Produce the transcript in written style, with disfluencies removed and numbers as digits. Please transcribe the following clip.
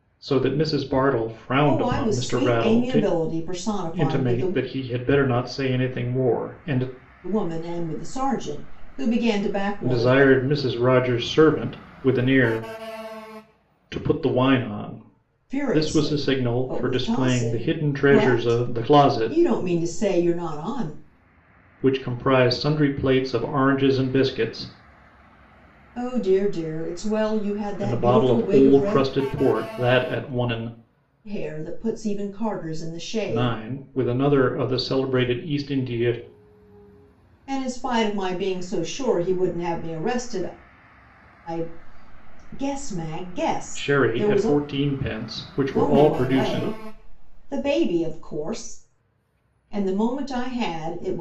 so that Mrs. Bartle frowned upon Mr. Rattle to intimate that he had better not say anything more, and the woman and with the sergeant, who began to back desired Mrs. Rogers' servant, with an ear, to put the wine on. This was a signal for displaying the hidden treasures of the closet. You don't mean to say you're not on? Which comprised sundry plates of oranges and biscuits. Oh dear, dear, it's well you had that and a bottle of old crusted port, that at 1 hair that puts even Carter's in the shade. 9, with another of the celebrated East India. And in spite of my being so sure he wouldn't have me arrested, I guess, Mag, guess. Sherry at 14 pence, which were all produced in the baby, of course. And the moment I had, it